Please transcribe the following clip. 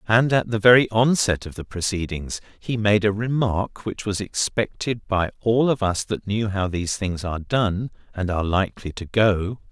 and at the very onset of the proceedings he made a remark which was expected by all of us that knew how these things are done and are likely to go.